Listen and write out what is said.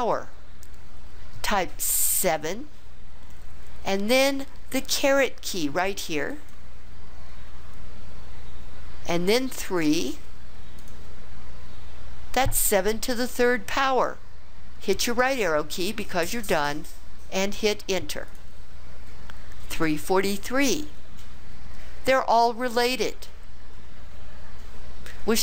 power. Type 7, and then the caret key right here, and then 3. That's 7 to the 3rd power. Hit your right arrow key because you're done, and hit enter. 343. They're all related.